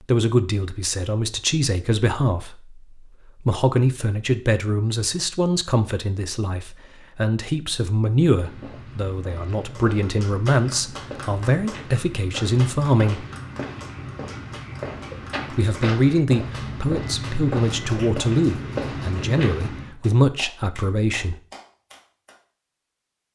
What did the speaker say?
There was a good deal to be said on Mr. Cheesacre's behalf. Mahogany-furnitured bedrooms assist one's comfort in this life, and heaps of manure, though they are not brilliant in romance, are very efficacious in farming. We have been reading The Poet's Pilgrimage to Waterloo, and generally with much approbation.